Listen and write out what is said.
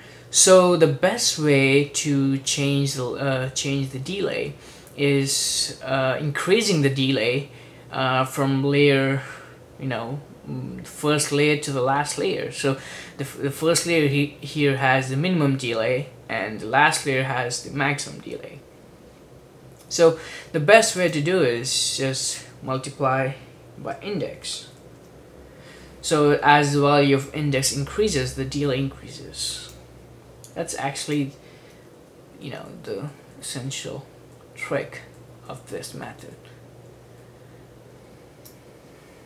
So the best way to change the delay is increasing the delay from layer, first layer to the last layer. So the first layer here has the minimum delay, and the last layer has the maximum delay. So the best way to do is just multiply by index. So as the value of index increases, the delay increases. That's actually, the essential trick of this method.